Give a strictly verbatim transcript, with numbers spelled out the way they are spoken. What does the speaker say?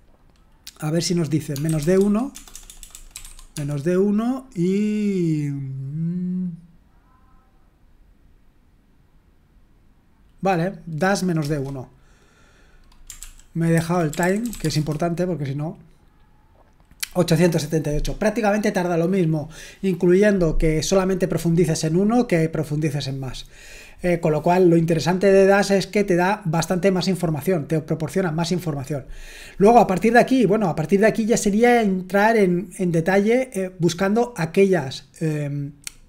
A ver si nos dice menos D uno. Menos D uno y... Vale, das menos D uno. Me he dejado el time, que es importante porque si no... ochocientos setenta y ocho. Prácticamente tarda lo mismo, incluyendo que solamente profundices en uno que profundices en más. Eh, con lo cual, lo interesante de Dash es que te da bastante más información, te proporciona más información. Luego, a partir de aquí, bueno, a partir de aquí ya sería entrar en, en detalle eh, buscando aquellas... Eh,